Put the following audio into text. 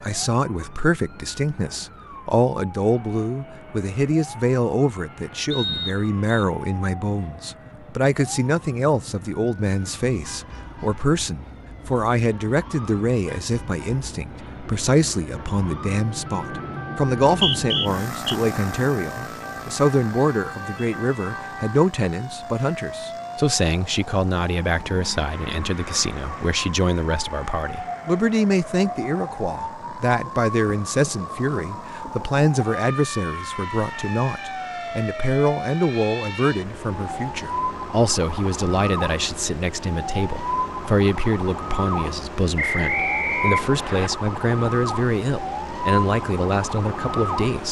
I saw it with perfect distinctness, all a dull blue, with a hideous veil over it that chilled the very marrow in my bones. But I could see nothing else of the old man's face, or person, for I had directed the ray as if by instinct, precisely upon the damned spot. From the Gulf of St. Lawrence to Lake Ontario, the southern border of the great river had no tenants but hunters. So saying, she called Nadia back to her side and entered the casino, where she joined the rest of our party. Liberty may thank the Iroquois that, by their incessant fury, the plans of her adversaries were brought to naught, and a peril and a woe averted from her future. Also, he was delighted that I should sit next to him at table, for he appeared to look upon me as his bosom friend. In the first place, my grandmother is very ill, and unlikely to last another couple of days.